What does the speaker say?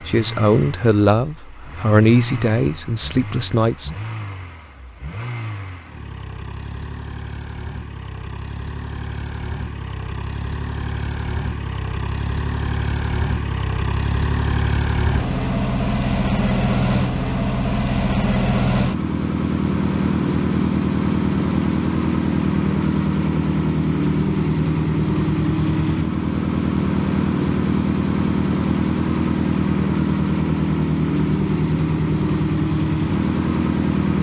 She has owned her love, her uneasy days and sleepless nights.